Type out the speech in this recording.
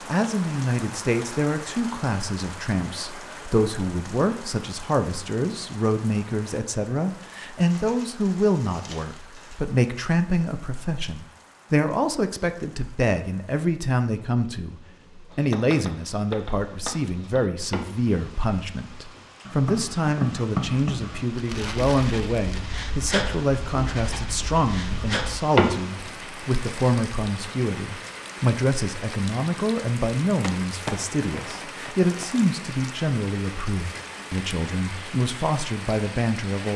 As in the United States, there are two classes of tramps: those who would work, such as harvesters, road makers, etc., and those who will not work, but make tramping a profession. They are also expected to beg in every town they come to, any laziness on their part receiving very severe punishment. From this time until the changes of puberty were well underway, his sexual life contrasted strongly in its solitude with the former promiscuity. My dress is economical and by no means fastidious, yet it seems to be generally approved. The children was fostered by the banter of old